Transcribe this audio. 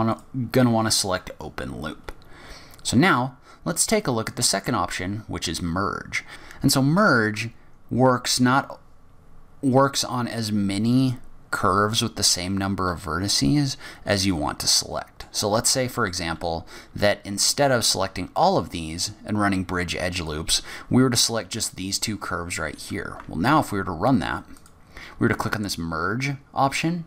going to want to select Open Loop. So now let's take a look at the second option, which is Merge. And so Merge works on as many curves with the same number of vertices as you want to select. So let's say, for example, that instead of selecting all of these and running bridge edge loops, we were to select just these two curves right here. Well, now if we were to run that, we were to click on this Merge option,